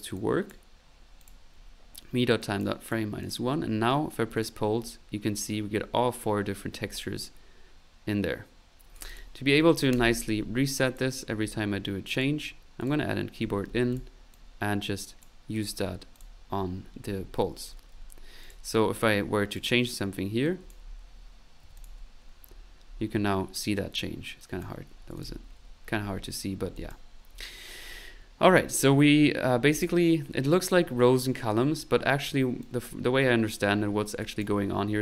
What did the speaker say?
to work. me.time.frame -1, and now if I press pulse, you can see we get all 4 different textures in there. To be able to nicely reset this every time I do a change, I'm going to add a keyboard in and just use that on the pulse. So if I were to change something here, you can now see that change. It's kind of hard. That was kind of hard to see, but yeah. Alright, so we basically, it looks like rows and columns, but actually the way I understand it, what's actually going on here